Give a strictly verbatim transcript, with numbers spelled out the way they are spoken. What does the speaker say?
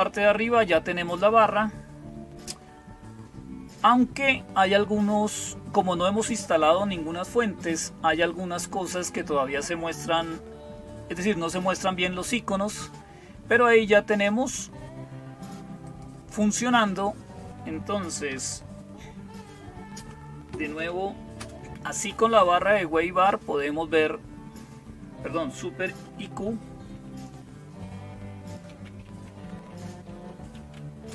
parte de arriba ya tenemos la barra, aunque hay algunos, como no hemos instalado ninguna fuentes, hay algunas cosas que todavía se muestran, es decir, no se muestran bien los iconos, pero ahí ya tenemos funcionando. Entonces, de nuevo, así con la barra de Waybar podemos ver, perdón, Super I Q.